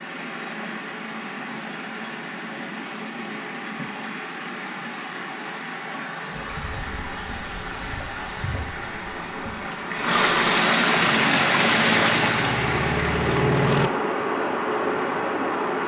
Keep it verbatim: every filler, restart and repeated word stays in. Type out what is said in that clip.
(no speech)